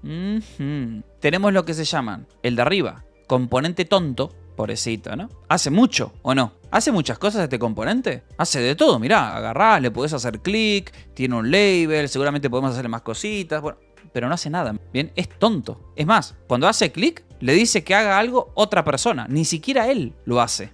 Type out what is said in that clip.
Tenemos lo que se llaman, el de arriba, componente tonto, pobrecito, ¿no? ¿Hace mucho o no? ¿Hace muchas cosas este componente? Hace de todo, mirá, agarrás, le podés hacer clic, tiene un label, seguramente podemos hacerle más cositas, bueno, pero no hace nada. Bien, es tonto. Es más, cuando hace clic, le dice que haga algo otra persona, ni siquiera él lo hace.